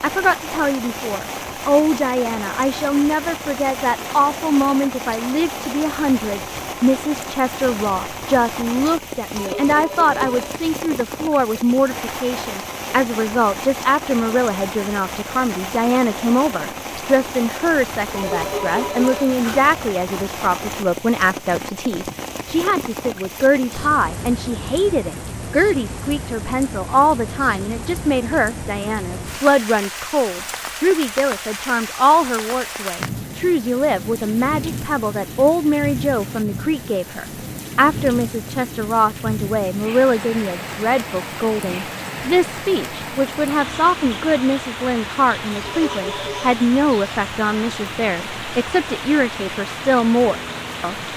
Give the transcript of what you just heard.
I forgot to tell you before. Oh, Diana, I shall never forget that awful moment if I live to be 100. Mrs. Chester Ross just looked at me, and I thought I would sink through the floor with mortification. As a result, just after Marilla had driven off to Carmody, Diana came over, dressed in her second-best dress and looking exactly as it is proper to look when asked out to tea. She had to sit with Gertie Pye, and she hated it. Gertie squeaked her pencil all the time, and it just made her, Diana's, blood run cold. Ruby Gillis had charmed all her warts away. True's You Live was a magic pebble that old Mary Jo from the creek gave her. After Mrs. Chester Ross went away, Marilla gave me a dreadful scolding. This speech, which would have softened good Mrs. Lynde's heart in a twinkling, had no effect on Mrs. Baird, except to irritate her still more.